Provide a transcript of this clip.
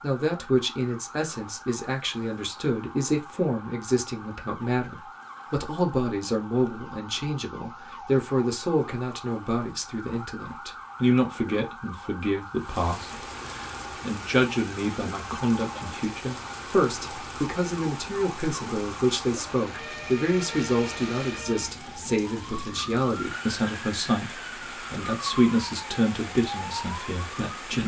Now that which in its essence is actually understood is a form existing without matter. But all bodies are mobile and changeable, therefore the soul cannot know bodies through the intellect. Will you not forget and forgive the past, and judge of me by my conduct in future? First, because of the material principle of which they spoke, the various results do not exist save in potentiality. The sound of her sight, and that sweetness is turned to bitterness, I fear. That